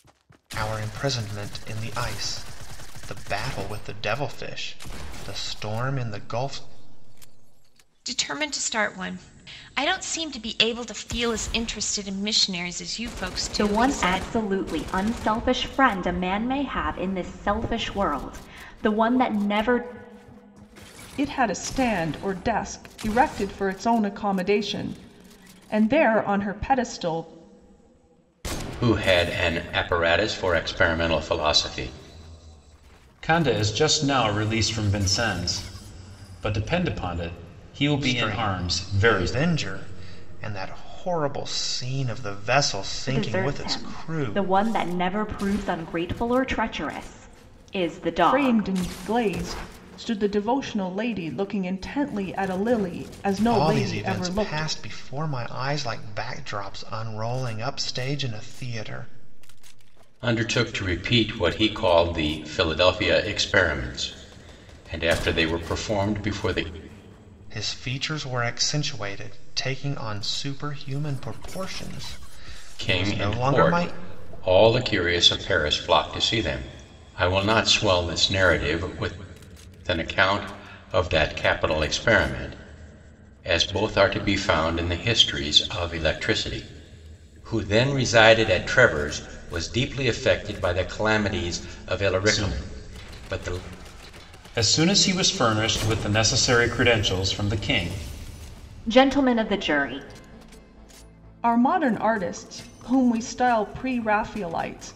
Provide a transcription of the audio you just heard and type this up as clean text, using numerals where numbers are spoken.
Our imprisonment in the ice, the battle with the devilfish, the storm in the Gulf. Determined to start one. I don't seem to be able to feel as interested in missionaries as you folks do. The one absolutely unselfish friend a man may have in this selfish world. The one that never... It had a stand or desk erected for its own accommodation, and there on her pedestal... Who had an apparatus for experimental philosophy. Kanda is just now released from Vincennes, but depend upon it, he will be in arms very soon. Avenger, and that horrible scene of the vessel sinking with its crew. The one that never proves ungrateful or treacherous is the dog. Framed and glazed stood the devotional lady looking intently at a lily as no lady ever looked. All these events passed before my eyes like backdrops unrolling upstage in a theater. Undertook to repeat what he called the Philadelphia experiments, and after they were performed before the... His features were accentuated, taking on superhuman proportions. King and court, all the curious of Paris flocked to see them. I will not swell this narrative with an account of that capital experiment, as both are to be found in the histories of electricity. Who then resided at Trevor's was deeply affected by the calamities of Illyricum, but as soon as he was furnished with the necessary credentials from the king. Gentlemen of the jury. Our modern artists, whom we style pre-Raphaelites,